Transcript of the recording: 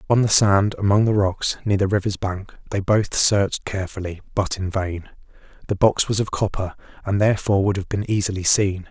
On the sand among the rocks near the river's bank they both searched carefully, but in vain. The box was of copper, and therefore would have been easily seen,